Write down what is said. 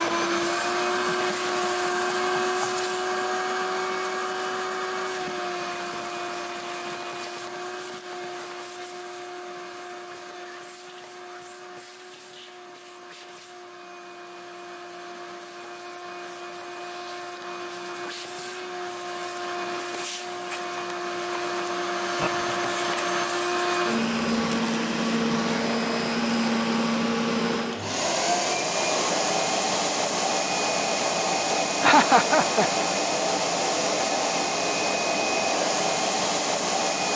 (no speech)